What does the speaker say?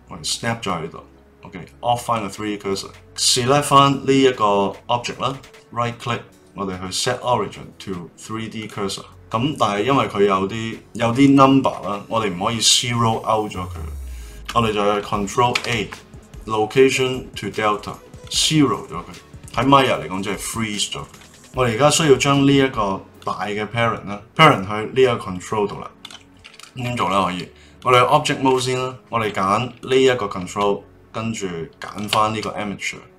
我哋 snap 咗喺呢度 ，OK，off 翻個 3D cursor，select 翻呢一個 object 啦 ，right click， 我哋去 set origin to 3D cursor。咁但係因為佢有啲 number 啦，我哋唔可以 zero out 咗佢，我哋就係 Control A，location to delta，zero 咗佢。喺 Maya 嚟講即係 freeze 咗佢。我哋而家需要將呢一個大嘅 parent 啦 ，parent 去呢一個 control 度啦。點做咧？可以，我哋 object mode 先啦，我哋揀呢一個 control， 跟住揀翻呢個 amateur，